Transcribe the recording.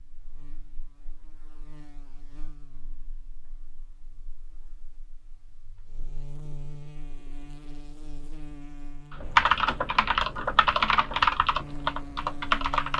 (no speech)